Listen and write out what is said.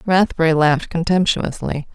Rathbury laughed contemptuously.